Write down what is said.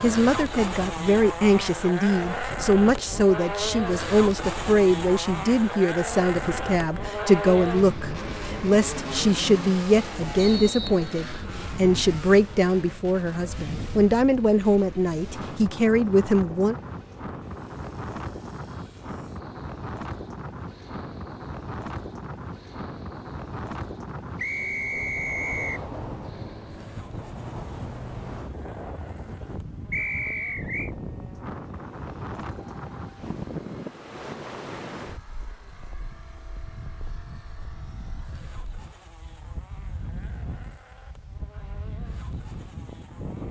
His mother had got very anxious indeed, so much so that she was almost afraid when she did hear the sound of his cab to go and look, lest she should be yet again disappointed and should break down before her husband. When Diamond went home at night, he carried with him one